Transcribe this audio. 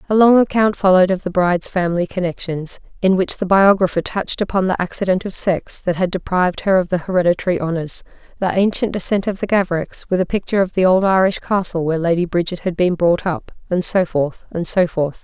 A long account followed of the bride's family connections, in which the biographer touched upon the accident of sex that had deprived her of the hereditary honours, the ancient descent of the Gavericks, with a picture of the old Irish castle where Lady Bridget had been brought up, and so forth, and so forth.